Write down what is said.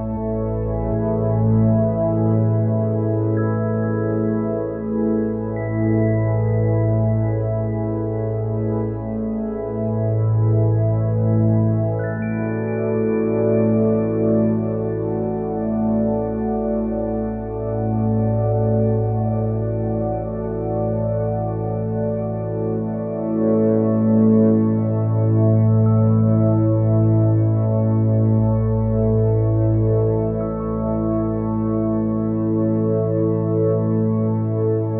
(no speech)